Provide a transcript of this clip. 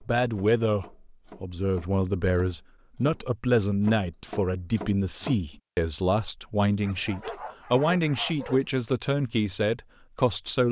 "Bad weather," observed one of the bearers. "Not a pleasant night for a dip in the sea." His last winding sheet, a winding sheet which, as the turnkey said, cost so